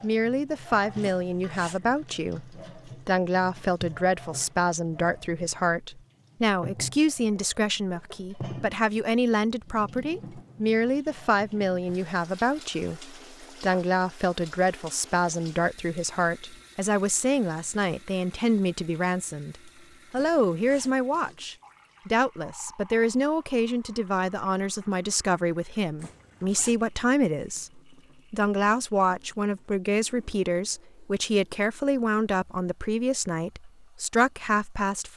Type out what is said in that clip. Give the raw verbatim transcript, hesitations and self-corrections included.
Merely the five million you have about you. Danglars felt a dreadful spasm dart through his heart. Now, excuse the indiscretion, Marquis, but have you any landed property? Merely the five million you have about you. Danglars felt a dreadful spasm dart through his heart. As I was saying last night, they intend me to be ransomed. Hello, here is my watch. Doubtless, but there is no occasion to divide the honors of my discovery with him. Let me see what time it is. Danglars' watch, one of Breguet's repeaters, which he had carefully wound up on the previous night, struck half past